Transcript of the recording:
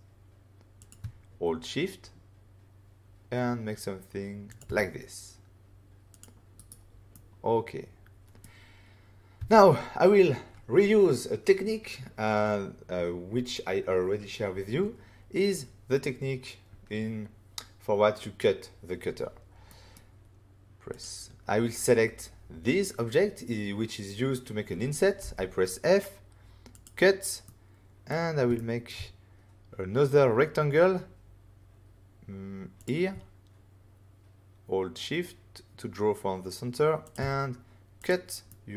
Hold Shift, and make something like this. Okay. Now I will reuse a technique which I already shared with you, is the technique for what you cut the cutter. I will select this object which is used to make an inset. I press F, cut, and I will make another rectangle here. Hold Shift to draw from the center and cut.